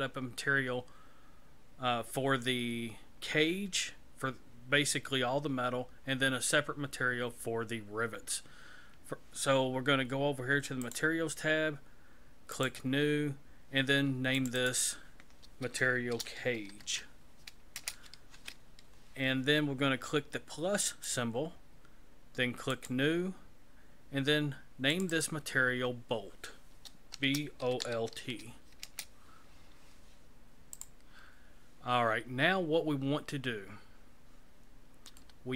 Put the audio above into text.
up a material for the cage, for basically all the metal, and then a separate material for the rivets. So we're going to go over here to the materials tab, click new, and then name this material cage. And then we're going to click the plus symbol, then click new, and then name this material bolt, B-O-L-T. Alright, now what we want to do,